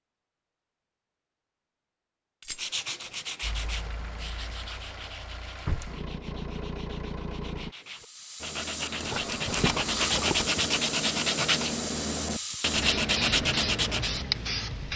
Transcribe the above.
(no speech)